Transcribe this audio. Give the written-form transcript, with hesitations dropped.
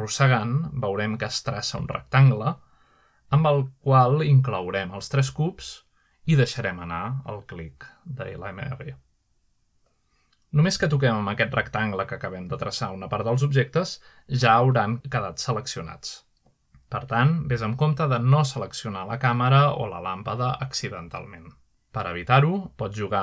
Arrossegant veurem que es traça un rectangle amb el qual inclourem els 3 cubs i deixarem anar el clic de LMR. Només que toquem amb aquest rectangle que acabem de traçar una part dels objectes, ja hauran quedat seleccionats. Per tant, vés amb compte de no seleccionar la càmera o la làmpada accidentalment. Per evitar-ho, pots jugar